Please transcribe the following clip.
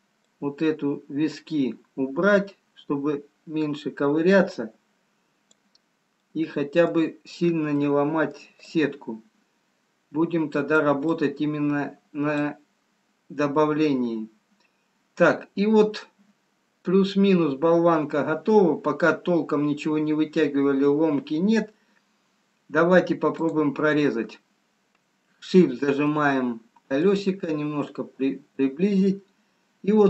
вот эту виски убрать, чтобы меньше ковыряться и хотя бы сильно не ломать сетку. Будем тогда работать именно на добавлении. Так, и вот плюс-минус болванка готова. Пока толком ничего не вытягивали, ломки нет. Давайте попробуем прорезать. Shift зажимаем колесико, немножко приблизить. И вот